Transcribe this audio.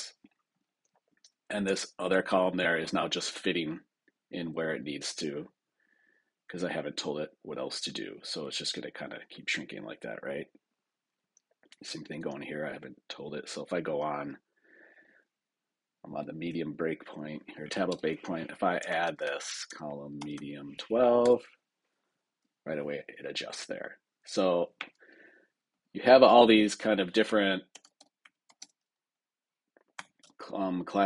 And this other column there is now just fitting in where it needs to, because I haven't told it what else to do. So it's just going to kind of keep shrinking like that, right? Same thing going here. I haven't told it. So if I go on, I'm on the medium breakpoint or tablet breakpoint. If I add this column medium 12, right away it adjusts there. So you have all these kind of different